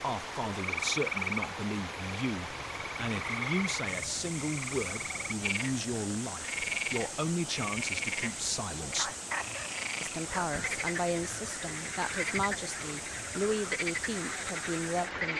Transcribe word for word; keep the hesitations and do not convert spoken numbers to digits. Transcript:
Our father will certainly not believe you. And if you say a single word, you will lose your life. Your only chance is to keep silence. In Paris, and by insisting that His Majesty Louis the eighteenth had been welcomed